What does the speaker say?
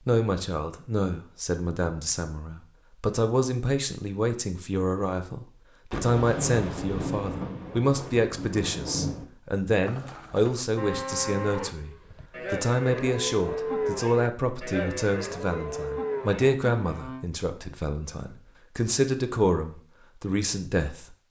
"No, my child, no," said Madame de Saint Méran; "but I was impatiently waiting for your arrival, that I might send for your father. We must be expeditious; and then I also wish to see a notary, that I may be assured that all our property returns to Valentine." "My dear grandmother," interrupted Valentine, "consider decorum, the recent death.